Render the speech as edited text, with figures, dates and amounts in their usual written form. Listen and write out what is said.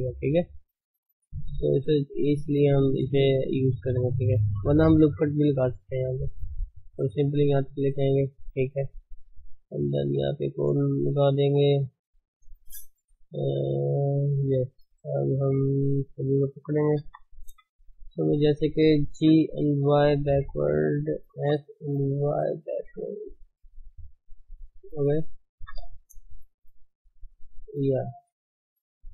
ठीक है। तो इसलिए हम इसे यूज करेंगे, ठीक है, वरना हम लुकपट भी लगा सकते हैं यहाँ पे। और सिंपली यहाँ पे लेके आएंगे, ठीक है, अंदर यहाँ पे कोड लगा देंगे। अब हम सभी को पकड़ेंगे, तो जैसे कि G and Y backward, S and Y backward, okay, या